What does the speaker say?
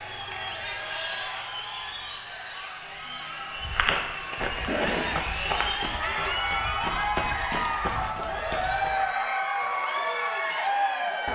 (no speech)